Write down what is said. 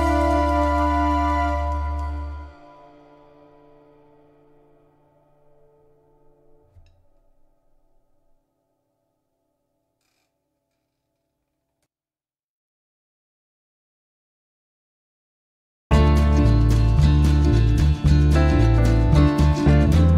(no speech)